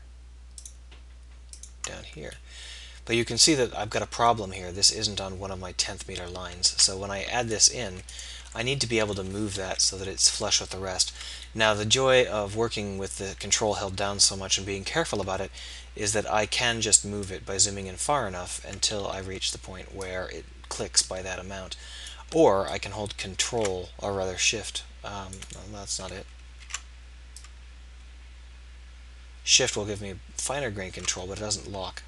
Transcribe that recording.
down here. But you can see that I've got a problem here. This isn't on one of my 10th meter lines. So when I add this in, I need to be able to move that so that it's flush with the rest. Now the joy of working with the control held down so much and being careful about it is that I can just move it by zooming in far enough until I reach the point where it clicks by that amount. Or I can hold control, or rather shift. No, that's not it. Shift will give me finer grain control, but it doesn't lock.